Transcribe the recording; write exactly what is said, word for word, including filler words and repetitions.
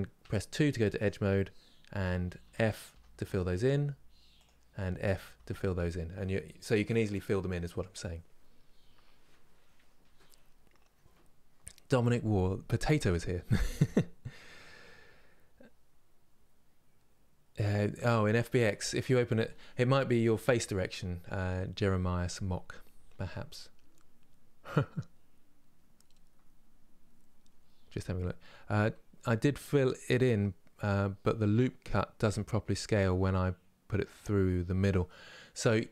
Press two to go to edge mode, and F to fill those in, and F to fill those in. And you, so you can easily fill them in, is what I'm saying. Dominic War, Potato is here. uh, oh, in F B X, if you open it, it might be your face direction, uh, Jeremiah Mock, perhaps. Just having a look. Uh, I did fill it in, uh, but the loop cut doesn't properly scale when I put it through the middle. So